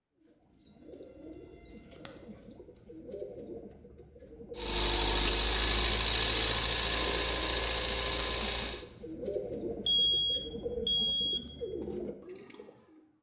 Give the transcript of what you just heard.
(no speech)